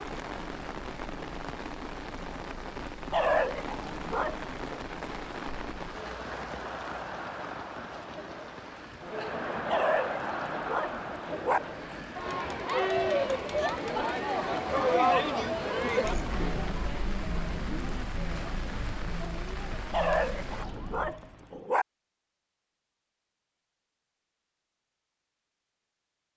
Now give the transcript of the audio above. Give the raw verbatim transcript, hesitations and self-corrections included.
(no speech)